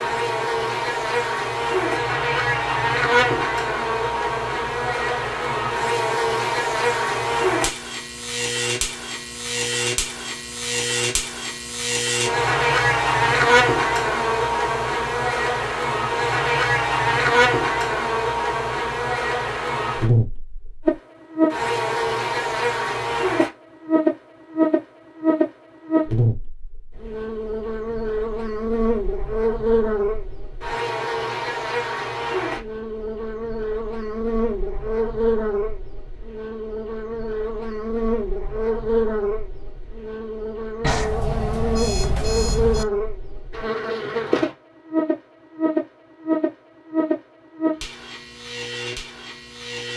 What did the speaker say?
(no speech)